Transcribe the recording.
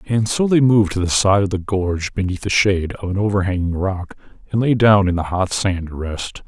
And so they moved to the side of the gorge beneath the shade of an overhanging rock and lay down in the hot sand to rest.